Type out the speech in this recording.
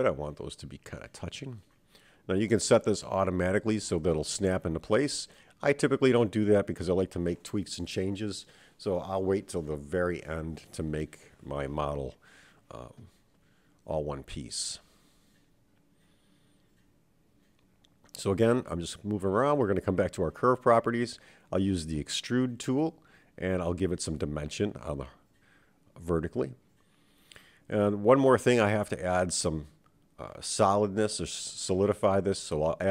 I want those to be kind of touching. Now you can set this automatically so that it'll snap into place. I typically don't do that because I like to make tweaks and changes. So I'll wait till the very end to make my model all one piece. So again, I'm just moving around. We're going to come back to our curve properties. I'll use the extrude tool and I'll give it some dimension on the vertically. And one more thing, I have to add some solidness or solidify this, so I'll add